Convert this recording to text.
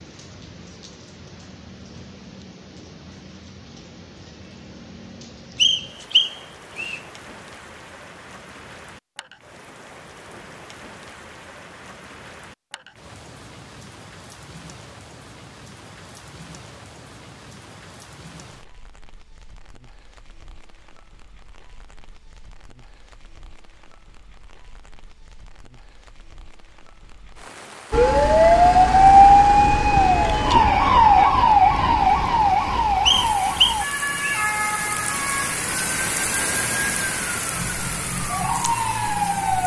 (no speech)